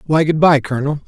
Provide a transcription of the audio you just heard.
Why, goodbye, Colonel.